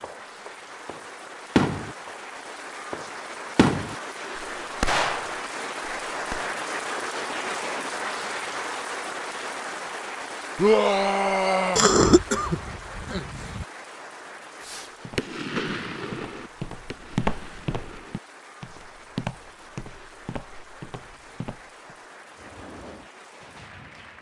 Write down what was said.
(no speech)